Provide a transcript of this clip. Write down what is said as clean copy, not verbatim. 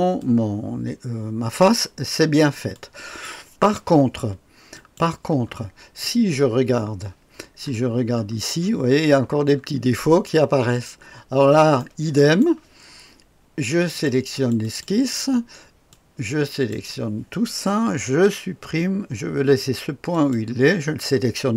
ma face c'est bien faite. Par contre, si je regarde ici, vous voyez, il y a encore des petits défauts qui apparaissent. Alors là, idem, je sélectionne l'esquisse, je sélectionne tout ça, je supprime, je veux laisser ce point où il est, je le sélectionne